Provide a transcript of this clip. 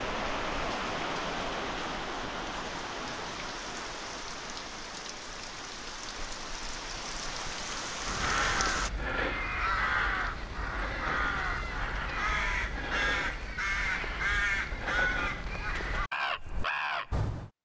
(no speech)